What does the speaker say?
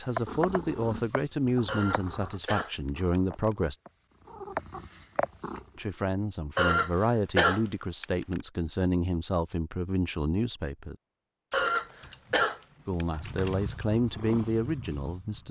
has afforded the author great amusement and satisfaction during the progress. Friends, and from a variety of ludicrous statements concerning himself in provincial newspapers. Schoolmaster lays claim to being the original Mr.